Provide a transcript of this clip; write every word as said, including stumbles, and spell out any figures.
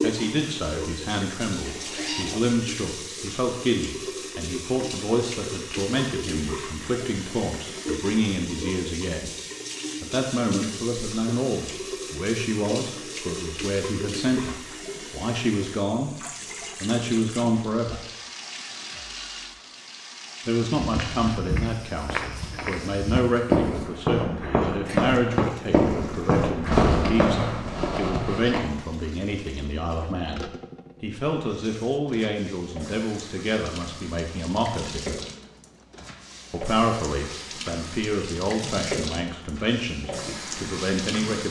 As he did so, his hand trembled, his limbs shook, he felt giddy, and he caught the voice that had tormented him with conflicting taunts ringing in his ears again. At that moment, Philip had known all. Where she was, for it was where he had sent her. Why she was gone, and that she was gone forever. There was not much comfort in that counsel, for it made no reckoning of the certainty that if marriage with Kate would prevent him from being so, it would prevent him from being anything in the Isle of Man. He felt as if all the angels and devils together must be making a mock of him. More powerfully than fear of the old-fashioned Manx conventions to prevent any recognition